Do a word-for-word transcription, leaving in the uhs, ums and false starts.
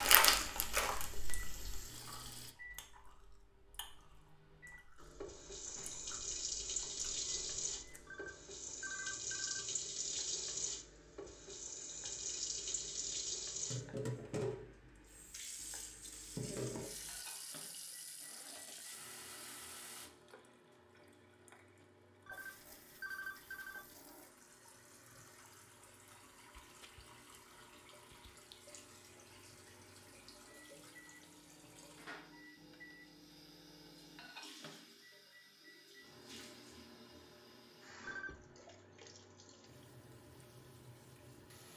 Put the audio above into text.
(no speech)